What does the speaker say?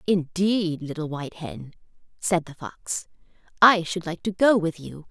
"Indeed, Little White Hen," said the Fox, "I should like to go with you